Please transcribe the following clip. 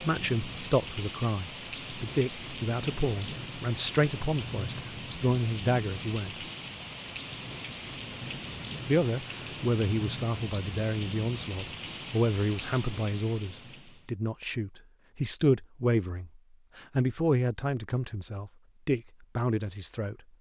Matcham stopped with a cry, but Dick, without a pause, ran straight upon the forester, drawing his dagger as he went. The other, whether he was startled by the daring of the onslaught, or whether he was hampered by his orders, did not shoot. He stood wavering, and before he had time to come to himself, Dick bounded at his throat.